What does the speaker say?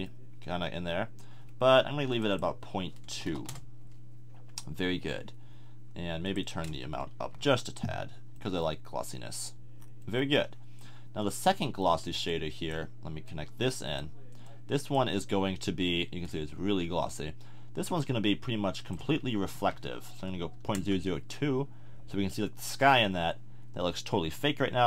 kind of in there, but I'm going to leave it at about 0.2. Very good. And maybe turn the amount up just a tad, because I like glossiness. Very good. Now the second glossy shader here, let me connect this in. This one is going to be, you can see it's really glossy. This one's going to be pretty much completely reflective. So I'm going to go 0.002, so we can see like the sky in that. That looks totally fake right now.